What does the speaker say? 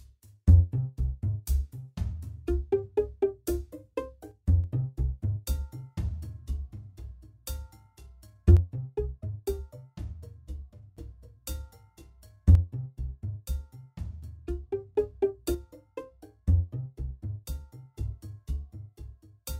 (no speech)